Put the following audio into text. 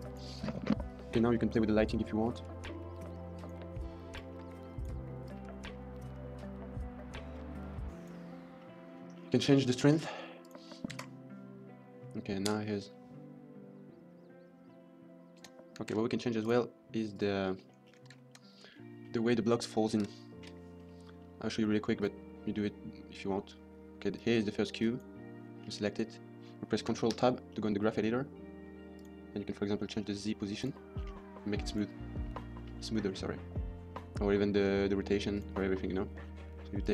Okay, now you can play with the lighting if you want. You can change the strength. Okay, now here's... Okay, what we can change as well is the way the blocks falls in. I'll show you really quick, but you do it if you want. Okay, here is the first cube. You select it. You press Ctrl Tab to go in the graph editor, and you can, for example, change the Z position, make it smoother, sorry, or even the rotation or everything, you know.